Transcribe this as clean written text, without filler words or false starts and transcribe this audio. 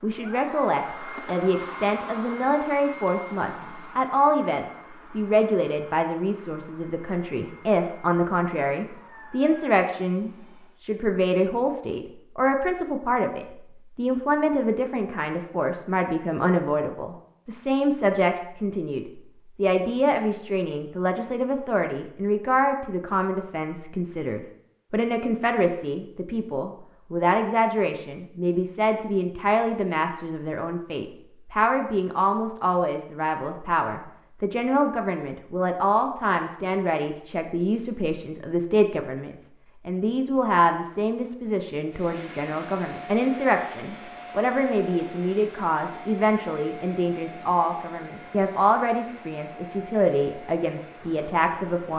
We should recollect that the extent of the military force must, at all events, be regulated by the resources of the country. If, on the contrary, the insurrection should pervade a whole state, or a principal part of it, the employment of a different kind of force might become unavoidable. The same subject continued. The idea of restraining the legislative authority in regard to the common defense considered. But in a confederacy, the people, without exaggeration, may be said to be entirely the masters of their own fate. Power being almost always the rival of power, the general government will at all times stand ready to check the usurpations of the state governments, and these will have the same disposition towards the general government. An insurrection, whatever may be its immediate cause, eventually endangers all government. We have already experienced its utility against the attacks of a foreign